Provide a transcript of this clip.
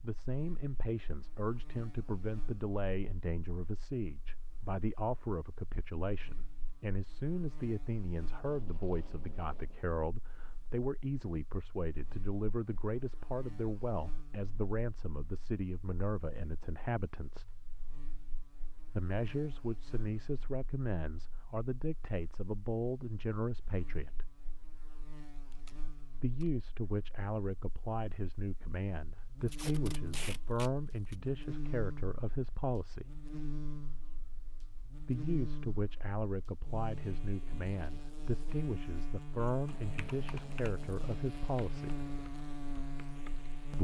The same impatience urged him to prevent the delay and danger of a siege by the offer of a capitulation, and as soon as the Athenians heard the voice of the Gothic herald, they were easily persuaded to deliver the greatest part of their wealth as the ransom of the city of Minerva and its inhabitants. The measures which Synesius recommends are the dictates of a bold and generous patriot. The use to which Alaric applied his new command distinguishes the firm and judicious character of his policy. The use to which Alaric applied his new command distinguishes the firm and judicious character of his policy.